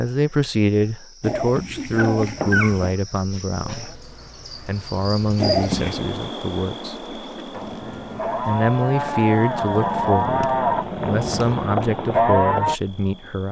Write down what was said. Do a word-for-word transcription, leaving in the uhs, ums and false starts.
As they proceeded, the torch threw a gloomy light upon the ground, and far among the recesses of the woods. And Emily feared to look forward, lest some object of horror should meet her